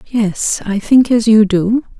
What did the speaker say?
Yes, I think as you do.